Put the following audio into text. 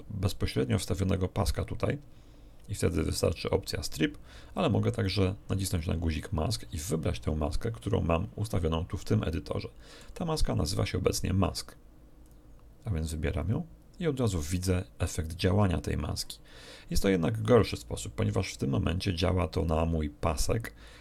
bezpośrednio wstawionego paska tutaj i wtedy wystarczy opcja strip, ale mogę także nacisnąć na guzik mask i wybrać tę maskę, którą mam ustawioną tu w tym edytorze. Ta maska nazywa się obecnie mask, a więc wybieram ją i od razu widzę efekt działania tej maski. Jest to jednak gorszy sposób, ponieważ w tym momencie działa to na mój pasek,